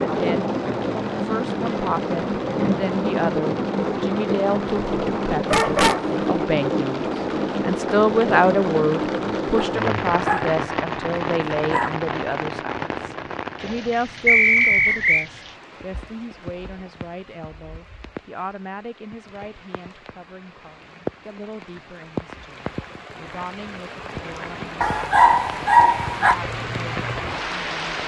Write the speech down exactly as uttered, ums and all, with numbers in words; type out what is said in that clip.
and first one pocket and then the other, Jimmie Dale took the two packages of bank notes, and still without a word, pushed them across the desk until they lay under the other's eyes. Jimmie Dale still leaned over the desk, resting his weight on his right elbow, the automatic in his right hand covering Carl, a little deeper in his chair. The dawning look at the world in his eyes.